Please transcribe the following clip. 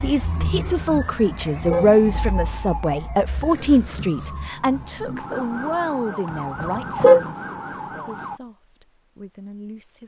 These pitiful creatures arose from the subway at 14th Street and took the world in their right hands. It was soft with an elusive